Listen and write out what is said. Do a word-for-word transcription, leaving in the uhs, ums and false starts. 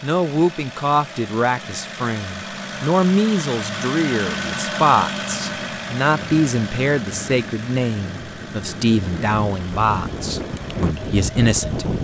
No whooping cough did rack his frame, nor measles drear with spots. Not these impaired the sacred name of Stephen Dowling Bots. He is innocent,